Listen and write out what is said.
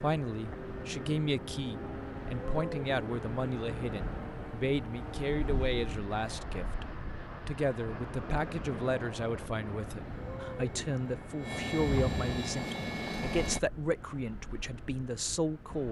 Finally, she gave me a key, and pointing out where the money lay hidden, bade me carry it away as her last gift, together with the package of letters I would find with it. I turned the full fury of my resentment against that recreant which had been the sole cause